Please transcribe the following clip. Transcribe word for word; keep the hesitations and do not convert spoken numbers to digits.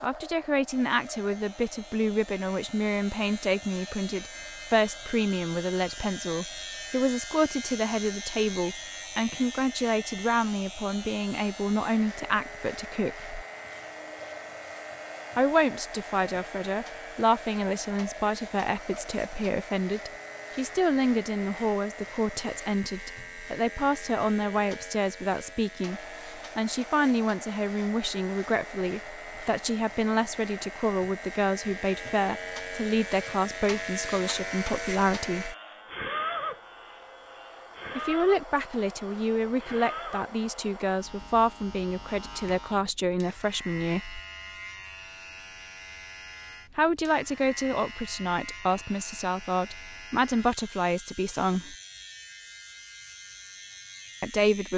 After decorating the actor with a bit of blue ribbon on which Miriam painstakingly printed "First Premium" with a lead pencil, he was escorted to the head of the table, and congratulated roundly upon being able not only to act but to cook. "I won't," defied Elfrida, laughing a little in spite of her efforts to appear offended. She still lingered in the hall as the quartette entered, but they passed her on their way upstairs without speaking, and she finally went to her room wishing, regretfully, that she had been less ready to quarrel with the girls who bade fair to lead their class both in scholarship and popularity. If you will look back a little you will recollect that these two girls were far from being of credit to their class during their freshman year. "How would you like to go to the opera tonight?" asked Mister Southard. "Madame Butterfly is to be sung." David